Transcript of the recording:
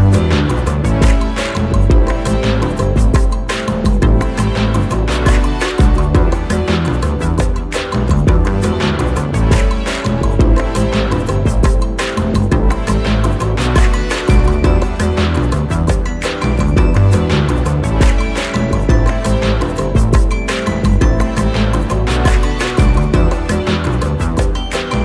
(no speech)